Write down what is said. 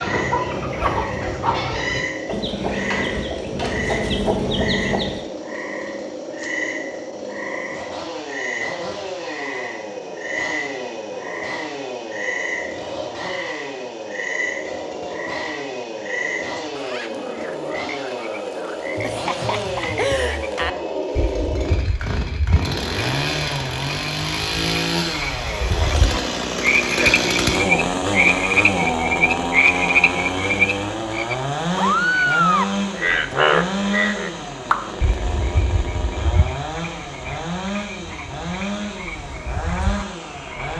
(no speech)